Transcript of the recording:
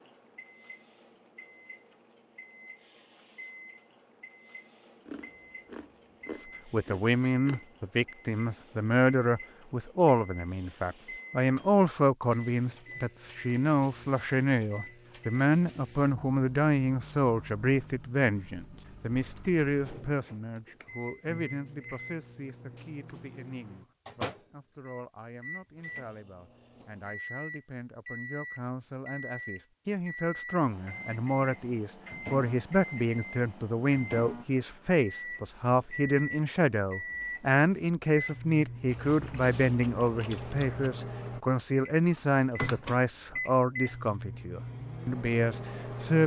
With the women, the victims, the murderer, with all of them in fact. I am also convinced that she knows Lacheneur, the man upon whom the dying soldier breathed vengeance, the mysterious personage who evidently possesses the key to the enigma. But, after all, I am not infallible, and I shall depend upon your counsel and assist. Here he felt stronger and more at ease, for his back being turned to the window, his face was half hidden in shadow, and in case of need he could, by bending over his papers, conceal any sign of surprise or discomfiture. Bears, Sir